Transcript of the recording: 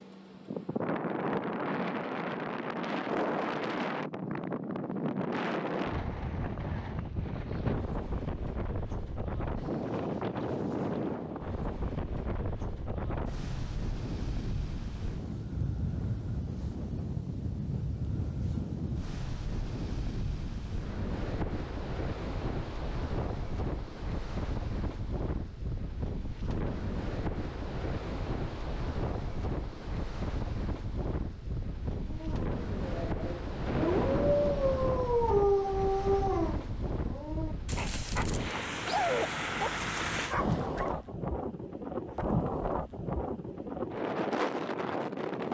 (no speech)